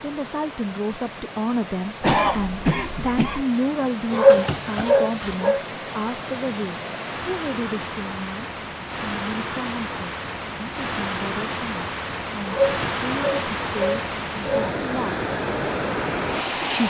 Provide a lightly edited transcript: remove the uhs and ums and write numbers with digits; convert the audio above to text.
When the Sultan rose up to honor them, and thanking Nur al Din for his kind compliment, asked the Wazir, "Who may be this young man?" And the minister answered, "This is my brother's son, and he will be persuaded from first to last."